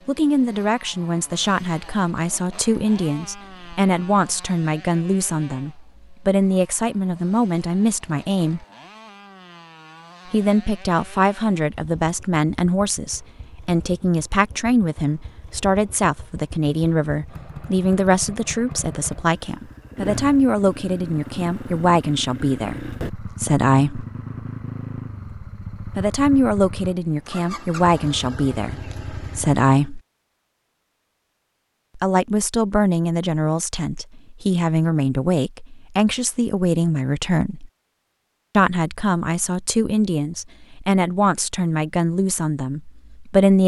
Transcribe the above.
Looking in the direction whence the shot had come, I saw 2 Indians, and at once turned my gun loose on them. But in the excitement of the moment I missed my aim. He then picked out 500 of the best men and horses, and taking his pack train with him, started south for the Canadian River, leaving the rest of the troops at the supply camp. "By the time you are located in your camp, your wagon shall be there," said I. "By the time you are located in your camp, your wagon shall be there," said I. A light was still burning in the general's tent, he having remained awake, anxiously awaiting my return. Shot had come, I saw 2 Indians, and at once turned my gun loose on them. But in the